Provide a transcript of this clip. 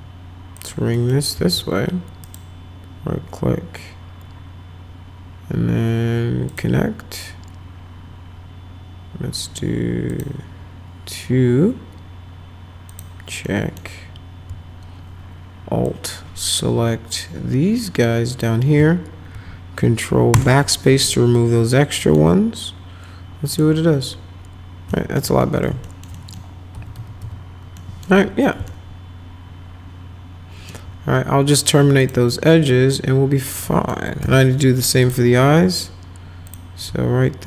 Let's ring this way. Right click. And then connect. Let's do 2. Check. Alt. Select these guys down here. Control backspace to remove those extra ones. Let's see what it does. All right, that's a lot better. All right, yeah. All right, I'll just terminate those edges and we'll be fine. And I need to do the same for the eyes. So right